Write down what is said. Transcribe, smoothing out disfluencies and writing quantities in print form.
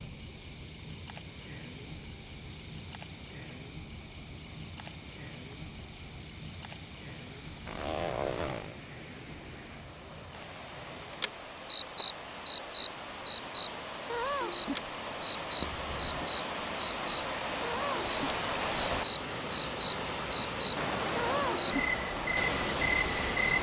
(no speech)